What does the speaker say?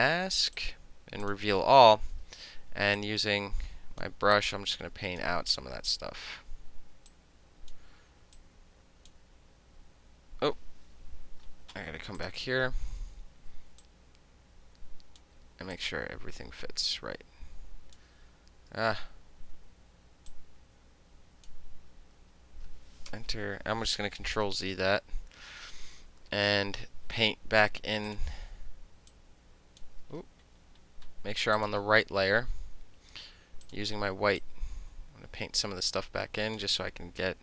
mask and reveal all, and using my brush I'm just going to paint out some of that stuff. Oh, I gotta come back here and make sure everything fits right. Enter. I'm just going to Control Z that and paint back in. Oop. Make sure I'm on the right layer. Using my white, I'm going to paint some of the stuff back in just so I can get